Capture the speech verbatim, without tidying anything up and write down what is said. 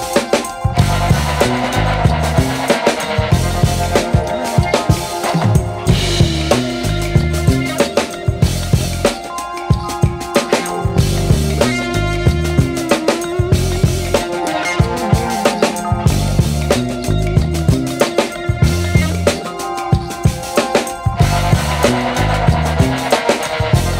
(no speech)